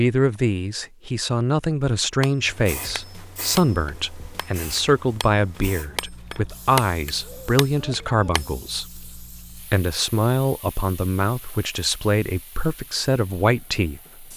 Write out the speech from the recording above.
Either of these, he saw nothing but a strange face, sunburnt and encircled by a beard, with eyes brilliant as carbuncles, and a smile upon the mouth which displayed a perfect set of white teeth.